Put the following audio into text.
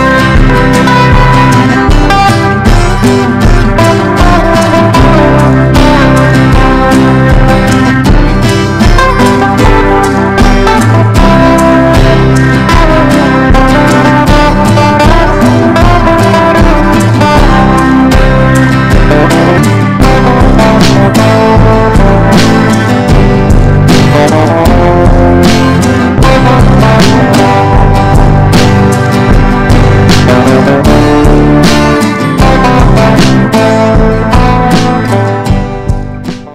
(no speech)